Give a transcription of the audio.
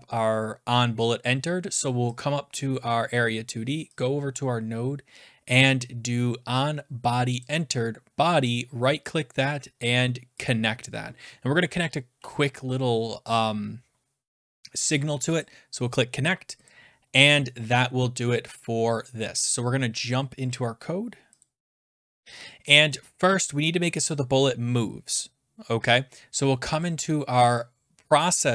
our on bullet entered. So we'll come up to our area 2D, go over to our node and do on body entered body, right click that and connect that. And we're going to connect a quick little signal to it. So we'll click connect and that will do it for this. So we're going to jump into our code. And first we need to make it so the bullet moves. Okay. So we'll come into our process